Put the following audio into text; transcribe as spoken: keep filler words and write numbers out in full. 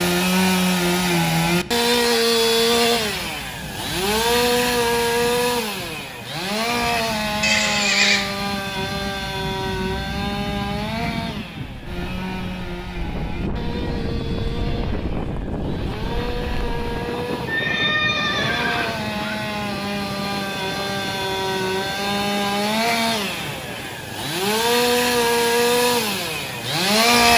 (no speech)